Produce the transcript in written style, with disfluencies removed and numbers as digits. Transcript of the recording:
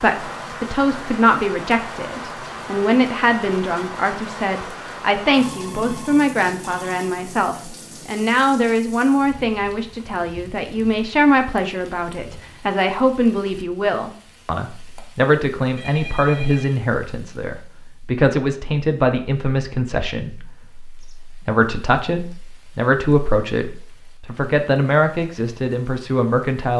But the toast could not be rejected, and when it had been drunk, Arthur said, "I thank you both for my grandfather and myself, and now there is one more thing I wish to tell you, that you may share my pleasure about it, as I hope and believe you will." Never to claim any part of his inheritance there, because it was tainted by the infamous concession. Never to touch it, never to approach it, to forget that America existed and pursue a mercantile